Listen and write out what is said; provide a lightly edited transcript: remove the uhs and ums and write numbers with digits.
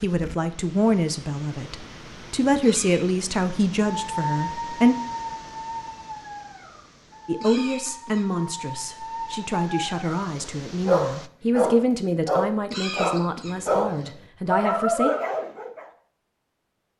He would have liked to warn Isabel of it, to let her see at least how he judged for her, and the odious and monstrous. She tried to shut her eyes to it meanwhile. He was given to me that I might make his lot less hard, and I have forsaken.